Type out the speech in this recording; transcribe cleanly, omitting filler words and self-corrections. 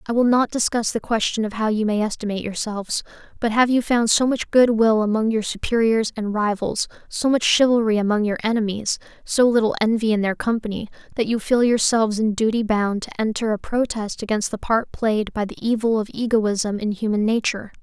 I will not discuss the question of how you may estimate yourselves, but have you found so much goodwill among your superiors and rivals, so much chivalry among your enemies, so little envy in their company, that you feel yourselves in duty bound to enter a protest against the part played by the evil of egoism in human nature?